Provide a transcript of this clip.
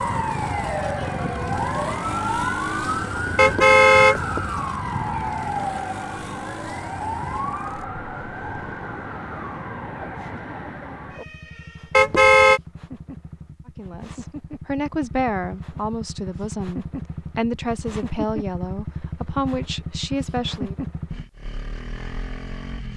Her neck was bare, almost to the bosom, and the tresses of pale yellow, upon which she especially